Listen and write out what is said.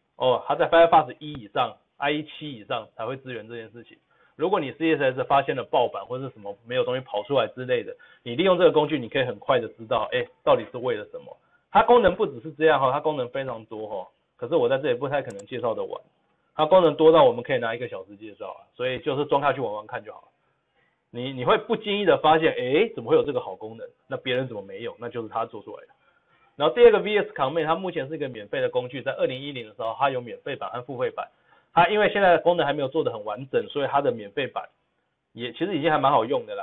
哦，它在 Firefox 1以上 IE 7以上才会支援这件事情。如果你 CSS 发现了爆版或者是什么没有东西跑出来之类的，你利用这个工具，你可以很快的知道，到底是为了什么。它功能不只是这样它功能非常多可是我在这里不太可能介绍的完。它功能多到我们可以拿1个小时介绍所以就是装下去玩玩看就好了。你会不经意的发现，怎么会有这个好功能？那别人怎么没有？那就是他做出来的。然后第二个 VS Command， 它目前是一个免费的工具，在2010的时候它有免费版和付费版。它因为现在的功能还没有做得很完整，所以它的免费版也其实已经还蛮好用的啦。